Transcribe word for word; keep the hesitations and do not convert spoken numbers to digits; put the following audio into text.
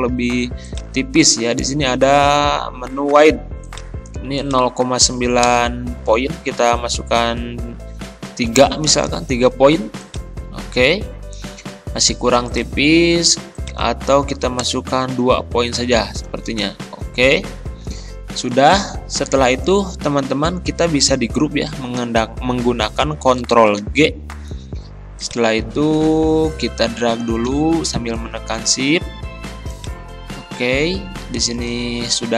lebih tipis ya. Di sini ada menu wide. Ini nol koma sembilan poin, kita masukkan tiga misalkan, tiga poin. Oke. Masih kurang tipis, atau kita masukkan dua poin saja sepertinya. Oke. Sudah. Setelah itu teman-teman kita bisa di grup ya, menggunakan Ctrl G. Setelah itu kita drag dulu sambil menekan shift. Oke, di sini sudah